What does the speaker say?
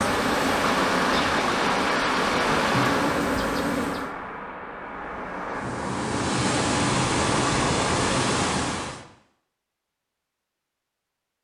(no speech)